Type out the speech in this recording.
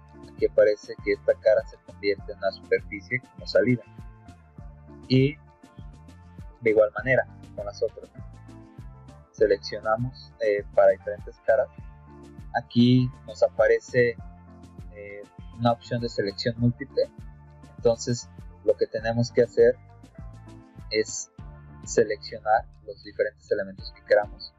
que parece que esta cara se convierte en una superficie como salida. Y de igual manera con las otras, seleccionamos para diferentes caras. Aquí nos aparece una opción de selección múltiple. Entonces lo que tenemos que hacer es seleccionar los diferentes elementos que queramos.